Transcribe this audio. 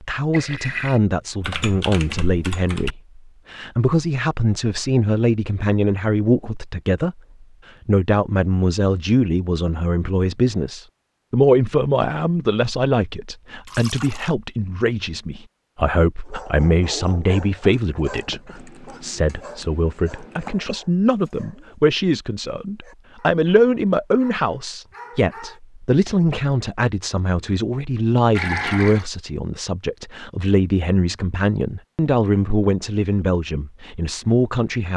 How was he to hand that sort of thing on to Lady Henry? And because he happened to have seen her lady companion and Harry Warkworth together? No doubt Mademoiselle Julie was on her employer's business. The more infirm I am, the less I like it, and to be helped enrages me. I hope I may some day be favoured with it, said Sir Wilfrid. I can trust none of them where she is concerned. I am alone in my own house. Yet, the little encounter added somehow to his already lively curiosity on the subject of Lady Henry's companion. Dalrymple went to live in Belgium, in a small country house